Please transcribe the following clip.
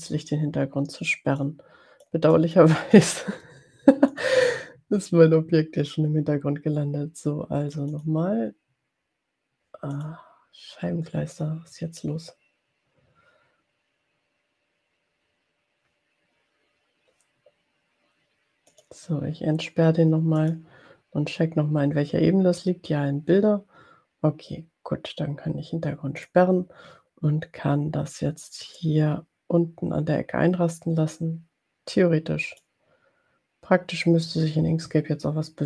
den Hintergrund zu sperren. Bedauerlicherweise ist mein Objekt ja schon im Hintergrund gelandet. So, also nochmal. Scheibenkleister, was ist jetzt los? So, ich entsperre den nochmal und check nochmal, in welcher Ebene das liegt. Ja, in Bilder. Okay, gut, dann kann ich Hintergrund sperren und kann das jetzt hier unten an der Ecke einrasten lassen. Theoretisch. Praktisch müsste sich in Inkscape jetzt auch was bewegen.